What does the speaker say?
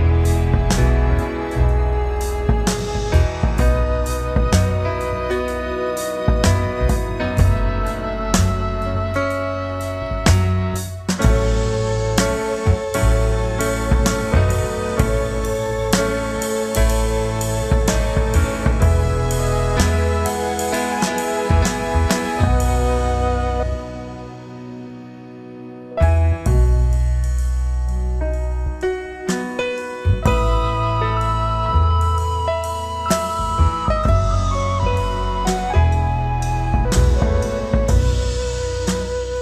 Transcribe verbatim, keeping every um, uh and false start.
(no speech)